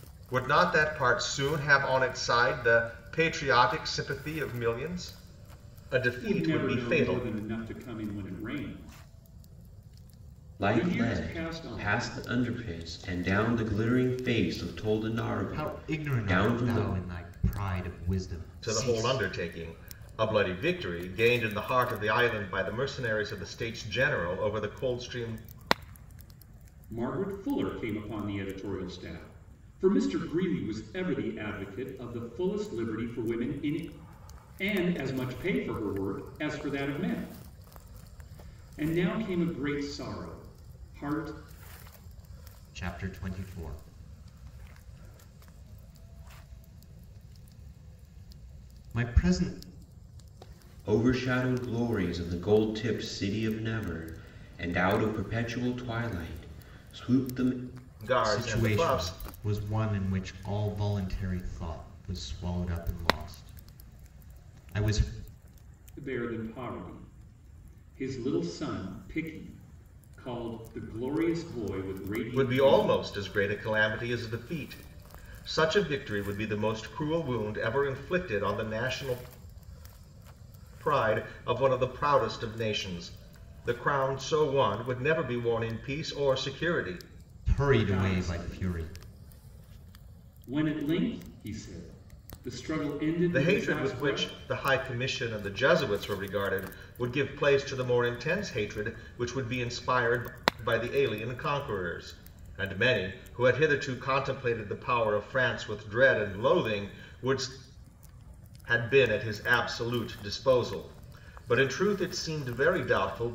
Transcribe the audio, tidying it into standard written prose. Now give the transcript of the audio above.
Would not that part soon have on its side the patriotic sympathy of millions? A defeat would be fatal. Enough to come in when it rains. Light led past the underpass and down the glittering face of Toldenarva. How ignorant down art thou in thy pride of wisdom. To the whole undertaking, a bloody victory gained in the heart of the island by the mercenaries of the States General over the Coldstream. Margaret Fuller came upon the editorial staff, for Mr. Greeley was ever the advocate of the fullest liberty for women in it, and as much pay for her work as for that of men. And now came a great sorrow. Heart. Chapter 24. My present overshadowed glories of the gold-tipped city of Never, and out of perpetual twilight swooped the guards situation and the buffs. Was one in which all voluntary thought was swallowed up and lost. I was bared in poverty. His little son, Picky, called the glorious boy with radiant would be almost as great a calamity as a defeat. Such a victory would be the most cruel wound ever inflicted on the national pride of one of the proudest of nations. The crown so won would never be worn in peace or security. Hurried away by fury. When at length, he said, the struggle ended. The hatred with which the High Commission and the Jesuits were regarded would give place to the more intense hatred which would be inspired by the alien conquerors. And many, who had hitherto contemplated the power of France with dread and loathing, had been at his absolute disposal. But in truth it seemed very doubtful